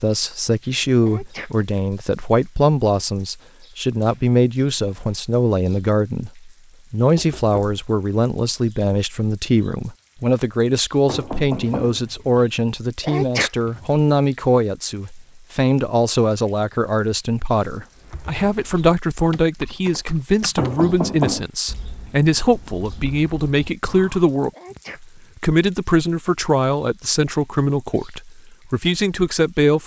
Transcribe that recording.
Thus Seki Shu ordained that white plum blossoms should not be made use of when snow lay in the garden. Noisy flowers were relentlessly banished from the tea room. One of the greatest schools of painting owes its origin to the tea master Honnami Koyatsu, famed also as a lacquer artist and potter. I have it from Dr. Thorndyke that he is convinced of Reuben's innocence, and is hopeful of being able to make it clear to the world. Committed the prisoner for trial at the Central Criminal Court, refusing to accept bail